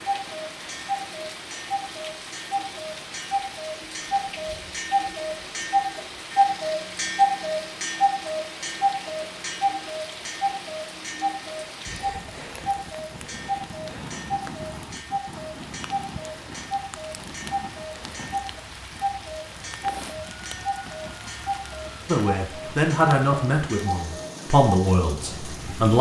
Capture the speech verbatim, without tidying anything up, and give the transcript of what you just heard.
Then had I not met with one upon the worlds, and